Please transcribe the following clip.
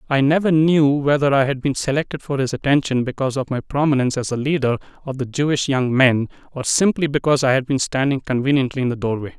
I never knew whether I had been selected for his attention because of my prominence as a leader of the Jewish young men or simply because I had been standing conveniently in the doorway.